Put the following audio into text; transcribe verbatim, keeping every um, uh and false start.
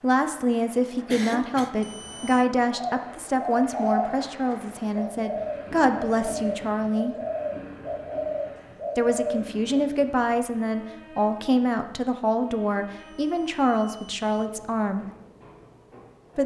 Lastly, as if he could not help it, Guy dashed up the step once more, pressed Charles's hand, and said, "God bless you, Charlie." There was a confusion of goodbyes, and then all came out to the hall door, even Charles with Charlotte's arm.